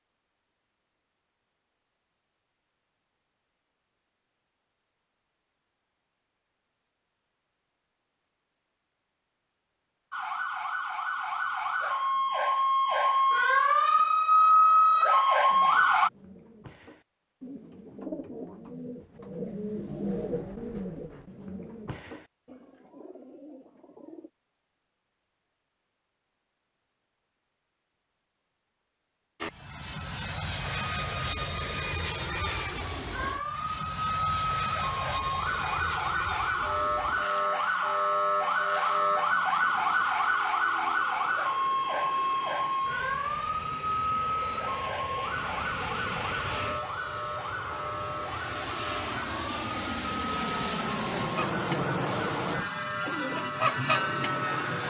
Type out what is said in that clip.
(no speech)